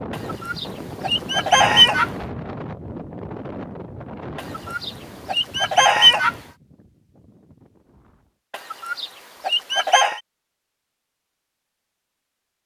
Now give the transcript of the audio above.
(no speech)